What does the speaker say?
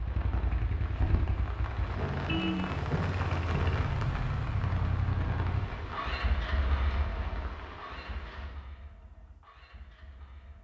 (no speech)